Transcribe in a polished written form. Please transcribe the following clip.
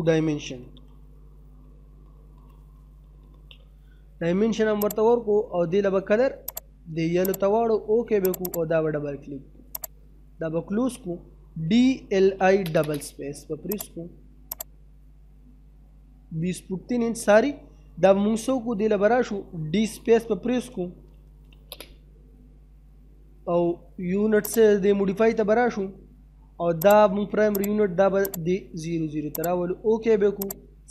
dimension हम वर्ता Virgo और दिल अब कलर दे येलो तवाड़ो ओके बेकू और दा डबल क्लिक दा क्लोज को DLI डबल स्पेस पर प्रेस को 20.3 इंच सारी दा मुंसो को दिल बराशु D स्पेस पर प्रेस को और यूनिट से दे मॉडिफाई त बराशु और दा मुंग प्राइमरी यूनिट दा दे 00 तरावल ओके बेकू